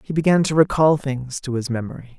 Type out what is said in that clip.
He began to recall things to his memory.